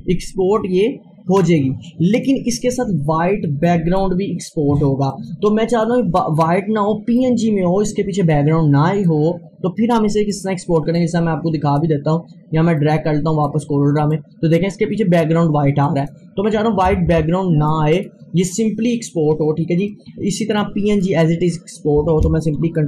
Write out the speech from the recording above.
Export ये हो जाएगी, लेकिन इसके साथ वाइट बैकग्राउंड भी एक्सपोर्ट होगा। तो मैं चाहता हूँ वाइट ना हो, पीएनजी में हो, इसके पीछे बैकग्राउंड ना ही हो, तो फिर हम इसे किस तरह एक्सपोर्ट करेंगे, जैसा मैं आपको दिखा भी देता हूँ। या मैं ड्रैग करता हूँ वापस कोरोड्रा में, तो देखें इसके पीछे बैकग्राउंड वाइट आ रहा है, तो मैं चाहता हूँ वाइट बैकग्राउंड ना आए, ये सिंपली एक्सपोर्ट हो, ठीक है जी। इसी तरह PNG as it is export हो, तो मैं सिंपली